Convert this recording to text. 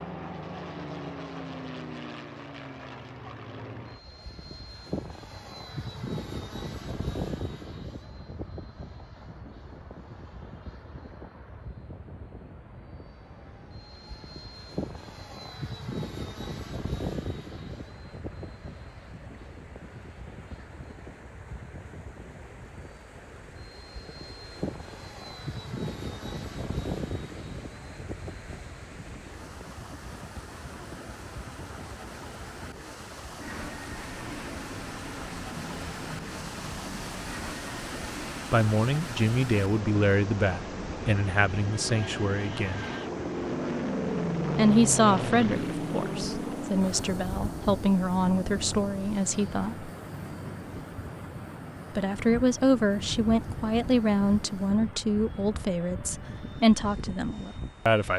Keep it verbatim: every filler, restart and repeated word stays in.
By morning, Jimmy Dale would be Larry the Bat and inhabiting the sanctuary again. And he saw Frederick, of course, said Mister Bell, helping her on with her story, as he thought. But after it was over, she went quietly round to one or two old favorites and talked to them a little. If I